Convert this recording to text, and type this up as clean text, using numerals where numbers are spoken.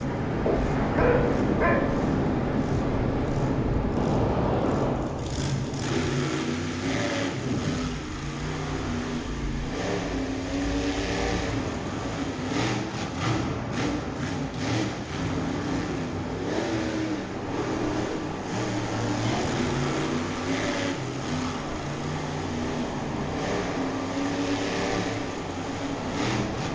(no speech)